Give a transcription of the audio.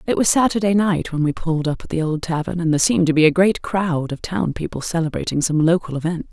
It was Saturday night when we pulled up at the old tavern, and there seemed to be a great crowd of town people celebrating some local event.